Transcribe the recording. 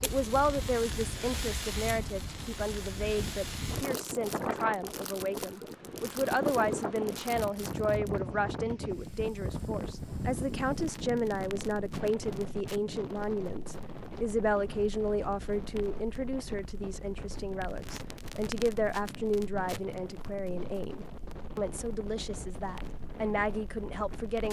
It was well that there was this interest of narrative to keep under the vague but fierce sense of triumph over Wakeham, which would otherwise have been the channel his joy would have rushed into with dangerous force. As the Countess Gemini was not acquainted with the ancient monuments, Isabel occasionally offered to introduce her to these interesting relics, and to give their afternoon drive an antiquarian aim. Went so delicious as that, and Maggie couldn't help forgetting